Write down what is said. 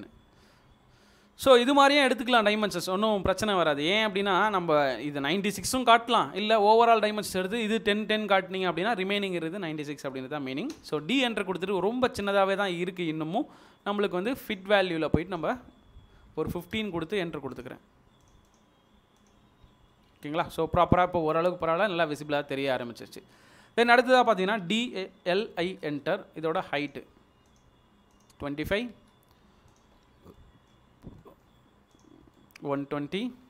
So இது மாதிரியே எடுத்துக்கலாம் டைமென்ஷன்ஸ், ஒன்றும் பிரச்சனை வராது. ஏன் அப்படின்னா நம்ம இது 96ம் காட்டலாம், இல்லை ஓவரால் டைமென்ஷன்ஸ் எடுத்து இது 10 காட்டினீங்க அப்படின்னா ரிமைனிங் இருக்குது 96 அப்படின்றது தான் மீனிங். ஸோ டி என்ட்ரு கொடுத்துட்டு ரொம்ப சின்னதாகவே தான் இருக்குது. இன்னமும் நம்மளுக்கு வந்து ஃபிட் வேல்யூவில் போயிட்டு நம்ம ஒரு 15 கொடுத்து என்ட்ரு கொடுத்துக்கிறேன். ஓகேங்களா? ஸோ ப்ராப்பராக இப்போ ஓரளவுக்கு பரவாயில்ல, நல்லா விசிபிளாக தெரிய ஆரம்பிச்சிருச்சு. தென் அடுத்ததாக பார்த்தீங்கன்னா DLI என்டர், இதோட ஹைட்டு 25, 120,